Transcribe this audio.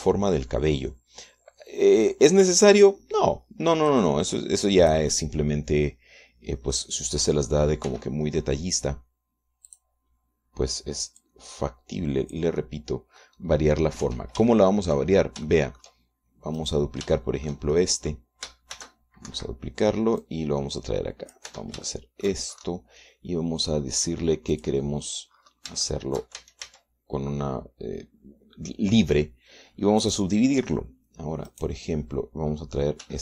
forma del cabello. ¿Es necesario? No. Eso ya es simplemente, pues si usted se las da de como que muy detallista, pues es factible, le repito, variar la forma. ¿Cómo la vamos a variar? Vea, vamos a duplicar, por ejemplo, vamos a duplicarlo y lo vamos a traer acá. Vamos a hacer esto y vamos a decirle que queremos hacerlo con una libre y vamos a subdividirlo. Ahora, por ejemplo, vamos a traer